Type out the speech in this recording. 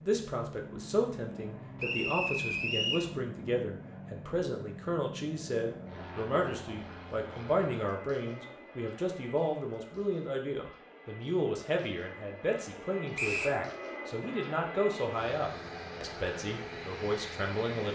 This prospect was so tempting that the officers began whispering together, and presently Colonel Cheese said, "Your Majesty, by combining our brains, we have just evolved the most brilliant idea." The mule was heavier and had Betsy clinging to his back, so he did not go so high up. "Betsy," her voice trembling a little.